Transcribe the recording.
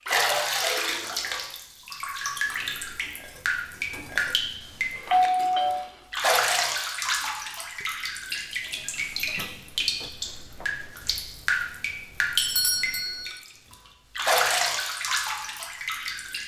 (no speech)